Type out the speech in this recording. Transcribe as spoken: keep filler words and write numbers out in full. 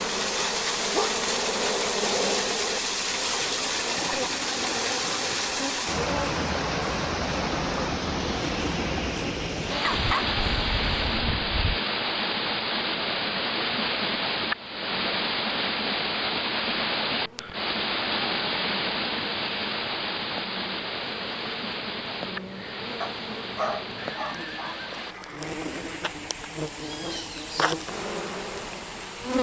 (no speech)